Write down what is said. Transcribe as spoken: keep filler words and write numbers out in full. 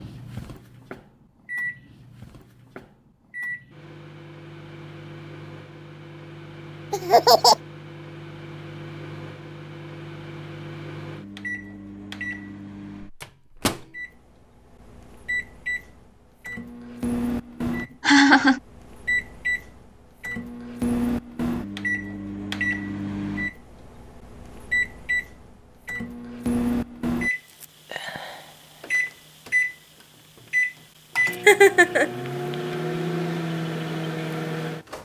Ha ha ha.